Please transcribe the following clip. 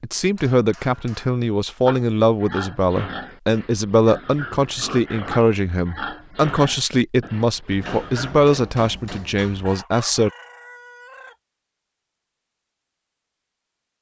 It seemed to her that Captain Tilney was falling in love with Isabella, and Isabella unconsciously encouraging him. Unconsciously it must be, for Isabella's attachment to James was as certain